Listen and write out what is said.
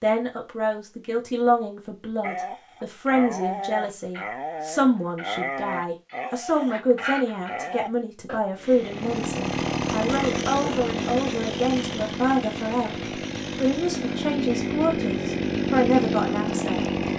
Then uprose the guilty longing for blood, the frenzy of jealousy. Someone should die. I sold my goods anyhow to get money to buy her food and medicine. I wrote over and over again to her father for help, but he must have changed his quarters, for I never got an answer.